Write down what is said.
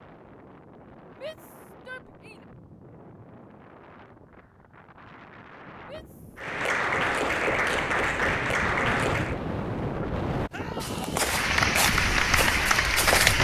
Mr. Peanut!